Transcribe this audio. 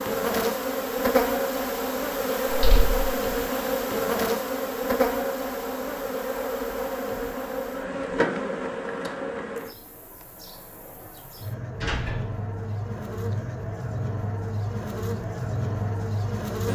(no speech)